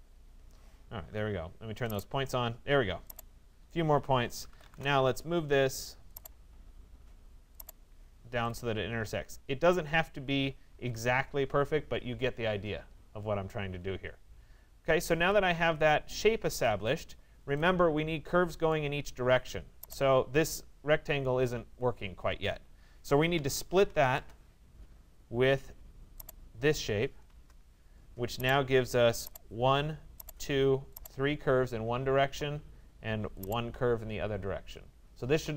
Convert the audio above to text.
All right, there we go. Let me turn those points on. There we go. A few more points. Now let's move this down so that it intersects. It doesn't have to be exactly perfect, but you get the idea of what I'm trying to do here. Okay, so now that I have that shape established, remember we need curves going in each direction. So this rectangle isn't working quite yet. So we need to split that with this shape, which now gives us 1, 2, 3 curves in one direction and 1 curve in the other direction. So this should